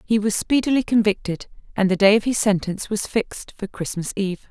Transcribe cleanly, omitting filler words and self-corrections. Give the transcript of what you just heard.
He was speedily convicted, and the day of his sentence was fixed for Christmas Eve.